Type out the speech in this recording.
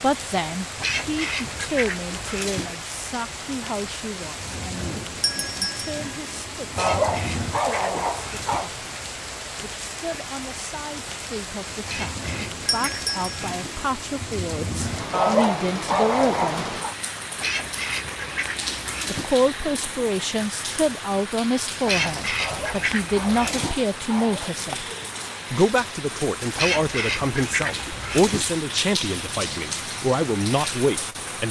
But then, he determined to learn exactly how she was and turned his stick towards the coffin, which stood on the side street of the town, backed up by a patch of woods leading to the river. The cold perspiration stood out on his forehead, but he did not appear to notice it. Go back to the court and tell Arthur to come himself, or to send a champion to fight me, or I will not wait, and